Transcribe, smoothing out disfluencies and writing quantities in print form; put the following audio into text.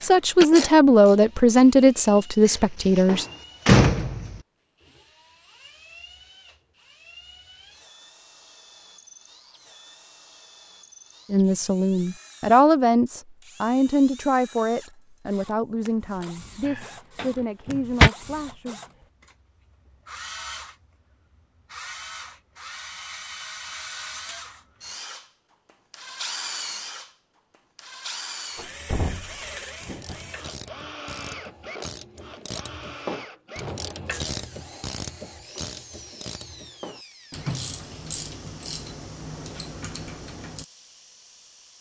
Such was the tableau that presented itself to the spectators. In the saloon. At all events, I intend to try for it, and without losing time. This, with an occasional flash of...